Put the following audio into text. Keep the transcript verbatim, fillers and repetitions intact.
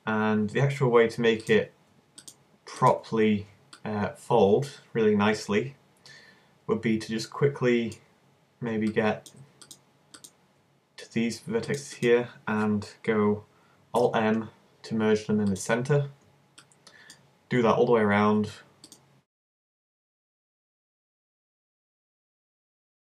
and the actual way to make it properly uh, fold really nicely would be to just quickly maybe get to these vertices here and go Alt M to merge them in the center. Do that all the way around.